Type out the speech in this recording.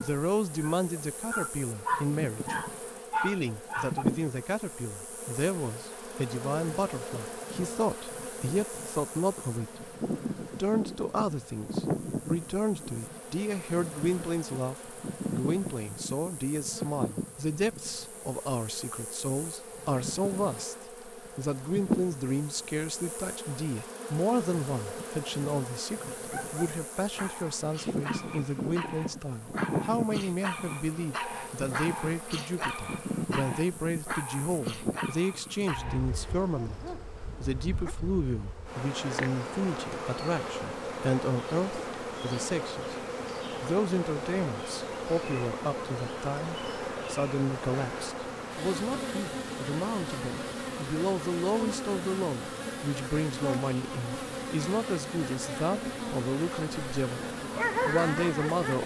The rose demanded the caterpillar in marriage, feeling that within the caterpillar there was a divine butterfly. He thought, yet thought not of it, turned to other things, returned to it. Dia heard Gwynplaine's laugh, Gwynplaine saw Dia's smile. The depths of our secret souls are so vast that Gwynplaine's dream scarcely touched Dia. More than one, had she known the secret, would have fashioned her son's face in the Gwynplaine style. How many men have believed that they prayed to Jupiter when they prayed to Jehovah? They exchanged in its firmament the deep effluvium which is in infinity attraction, and on earth the sexes. Those entertainments, popular up to that time, suddenly collapsed. Was not he the mountebank below the lowest of the low, which brings no money in, is not as good as that of a lucrative devil? One day the mother